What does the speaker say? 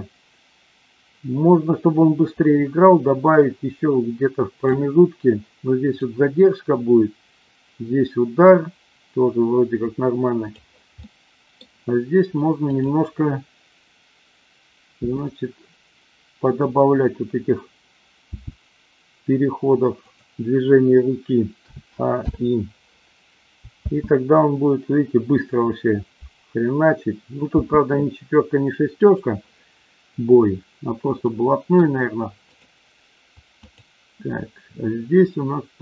Можно, чтобы он быстрее играл, добавить еще где-то в промежутке. Но здесь вот задержка будет. Здесь удар. Тоже вроде как нормально. А здесь можно немножко, значит, подобавлять вот этих переходов движения руки. И тогда он будет, видите, быстро вообще хреначить. Ну тут, правда, не четверка, не шестерка бой, а просто блатной, наверное. Так, а здесь у нас